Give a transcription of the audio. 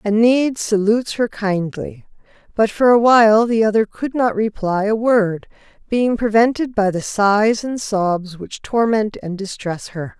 Enide salutes her kindly, but for a while the other could not reply a word, being prevented by the sighs and sobs which torment and distress her.